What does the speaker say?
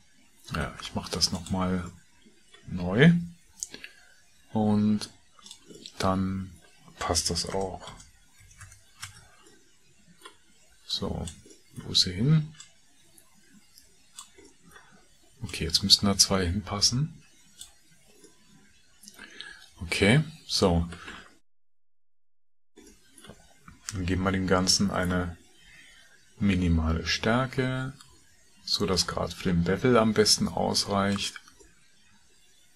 Ja, ich mache das nochmal neu und dann passt das auch. So, wo ist sie hin? Okay, jetzt müssten da 2 hinpassen. Okay, so. Dann geben wir dem Ganzen eine minimale Stärke, so dass gerade für den Bevel am besten ausreicht.